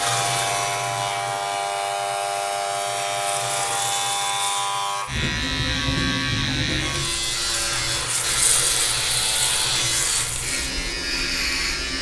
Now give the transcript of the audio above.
(no speech)